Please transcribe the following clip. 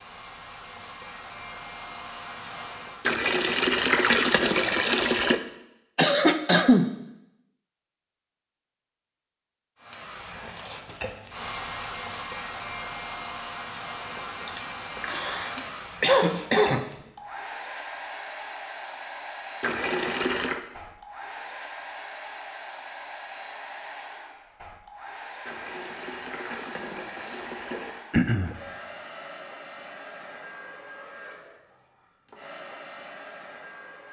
(no speech)